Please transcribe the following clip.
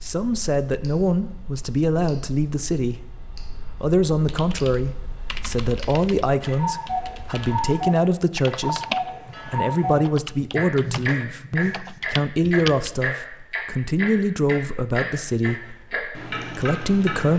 Some said that no one was to be allowed to leave the city. Others, on the contrary, said that all the icons had been taken out of the churches and everybody was to be ordered to leave. Count Ilya Rostov continually drove about the city, collecting the current